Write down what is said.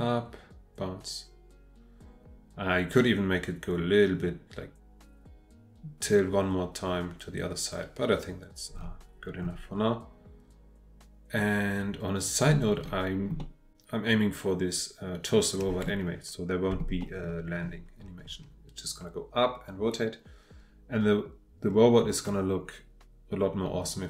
up, bounce. You could even make it go a little bit like tilt one more time to the other side, but I think that's good enough for now. And on a side note, I'm aiming for this toaster robot anyway, so there won't be a landing animation. It's just gonna go up and rotate, and the robot is gonna look a lot more awesome